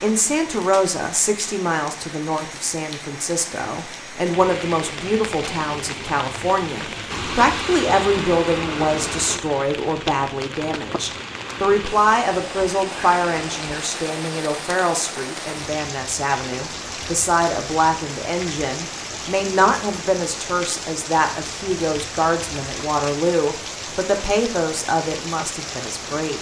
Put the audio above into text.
In Santa Rosa, 60 miles to the north of San Francisco, and one of the most beautiful towns of California, practically every building was destroyed or badly damaged. The reply of a grizzled fire engineer standing at O'Farrell Street and Van Ness Avenue beside a blackened engine may not have been as terse as that of Hugo's guardsmen at Waterloo, but the pathos of it must have been as great.